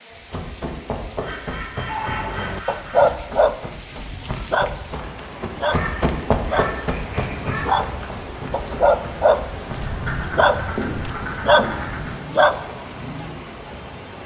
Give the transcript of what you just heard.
(no speech)